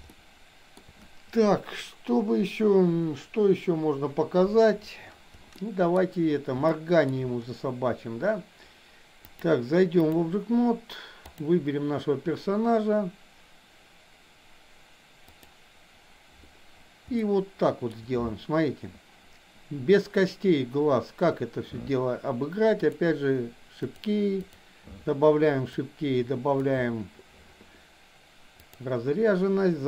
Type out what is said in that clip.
Так, что еще можно показать? Ну, давайте это, моргание ему засобачим, да? Так, зайдем в Object Mode, выберем нашего персонажа. И вот так вот сделаем, смотрите. Без костей глаз, как это все дело обыграть. Опять же, шипки, добавляем шипки, добавляем разряженность.